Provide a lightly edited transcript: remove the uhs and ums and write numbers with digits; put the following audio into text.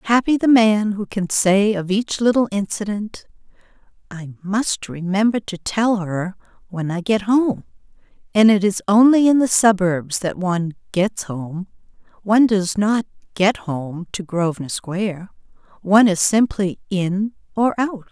Happy the man who can say of each little incident, "I must remember to tell her when I get home." And it is only in the suburbs that one gets home. One does not get home to Grosvenor Square. One is simply in or out.